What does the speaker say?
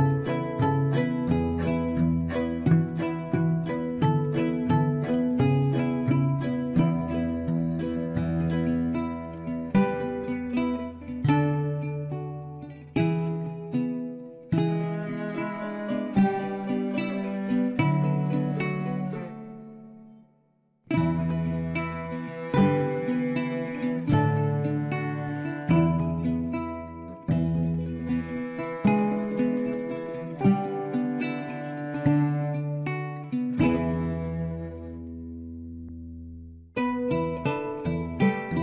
(no speech)